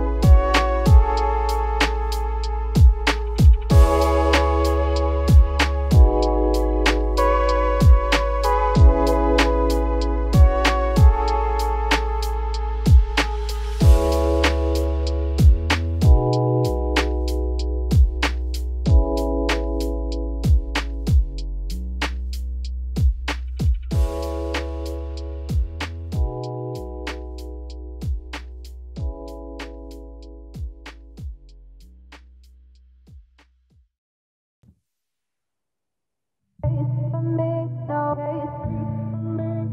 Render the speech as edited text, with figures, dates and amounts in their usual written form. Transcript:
(no speech)